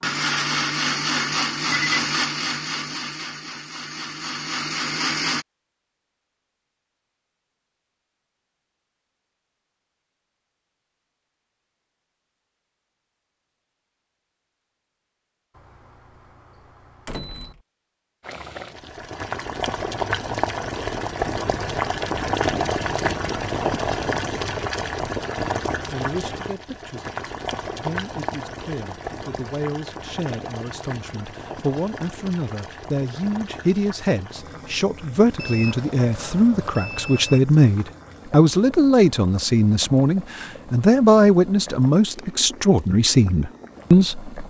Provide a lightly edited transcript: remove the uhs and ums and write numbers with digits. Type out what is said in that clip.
When we wished to get pictures of it, then it was clear that the whales shared our astonishment, for one after another their huge, hideous heads shot vertically into the air through the cracks which they had made. I was a little late on the scene this morning, and thereby witnessed a most extraordinary scene.